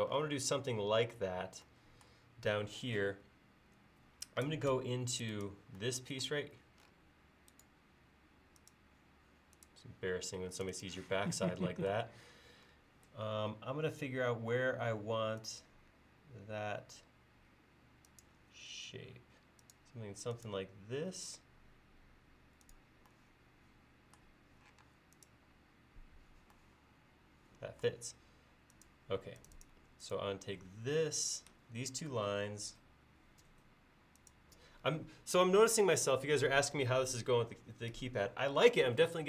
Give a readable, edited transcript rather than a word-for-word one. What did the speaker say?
I want to do something like that down here. I'm going to go into this piece right. It's embarrassing when somebody sees your backside like that. I'm going to figure out where I want that shape. Something like this. That fits. Okay, so I'm going to take these two lines. I'm noticing myself, you guys are asking me how this is going with the keypad. I like it. I'm definitely